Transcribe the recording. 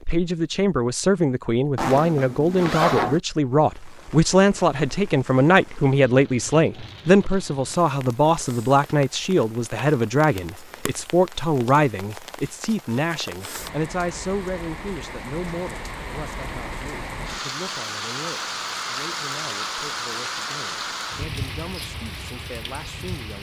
page of the chamber was serving the queen with wine in a golden goblet richly wrought, which Lancelot had taken from a knight whom he had lately slain. Then Percival saw how the boss of the Black Knight's shield was the head of a dragon, its forked tongue writhing, its teeth gnashing, and its eyes so red and fiendish that no mortal, unless that God knew, could look on it and live. Great renown which Percival was to gain. They had been dumb of speech since they had last seen the young